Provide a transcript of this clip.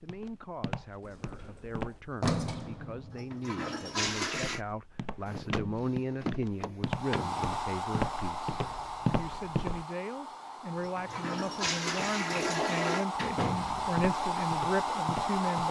The main cause, however, of their return was because they knew that when they check out, Lacedaemonian opinion was written in favor of peace. You said Jimmy Dale, and relaxing the muscles in his arms left him feeling limpid, for an instant in the grip of the two men